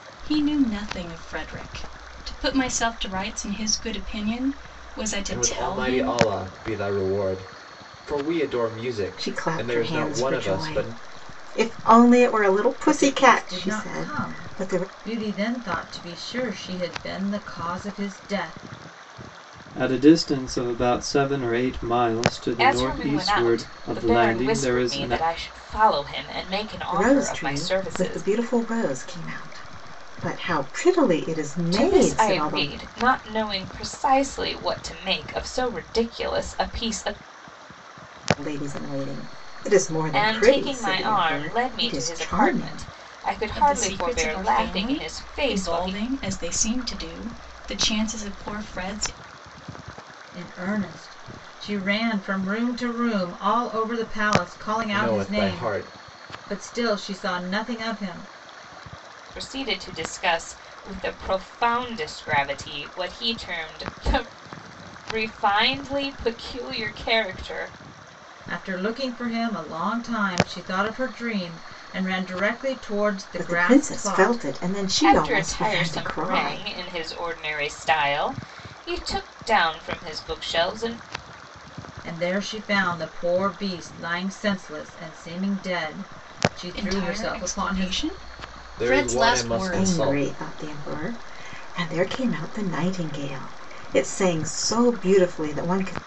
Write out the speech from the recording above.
He knew nothing of Frederick. To put myself to rights in his good opinion, was I to tell him? And with Almighty Allah be thy reward, for we adore music, she clapped and there is not one of us but... If only it were a little pussycat, she said. But Beauty then thought to be sure she had been the cause of his death. At a distance of about 7 or 8 miles to the northeastward of the landing, there is an... that I should follow him and make an offer of my services. With the beautiful rose came out. But how prettily it is made, to this I agreed, not knowing precisely what to make of so ridiculous a piece of... Ladies in waiting. It is more than pretty, and taking my arm, led me to his apartment. I could hardly forbear laughing in his face, involving, as they seemed to do, the chances of poor Fred's... In earnest, she ran from room to room all over the palace, calling out his name. But still she saw nothing of him. Proceeded to discuss with the profoundest gravity what he termed the refinedly peculiar character. After looking for him a long time, she thought of her dream and ran directly towards the grass plot. The princess felt it, and then she almost began to cry. In his ordinary style, he took down from his bookshelves and there she found the poor beast lying senseless and seeming dead. She threw herself upon his... Fred's last words. Angry, thought the emperor, and there came out the nightingale. It sang so beautifully that one could